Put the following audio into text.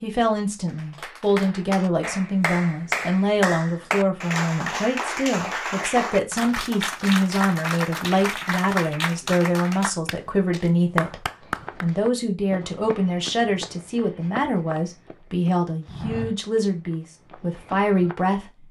He fell instantly, holding together like something boneless, and lay along the floor for a moment quite still, except that some piece in his armor made a light rattling as though there were muscles that quivered beneath it. And those who dared to open their shutters to see what the matter was beheld a huge lizard beast with fiery breath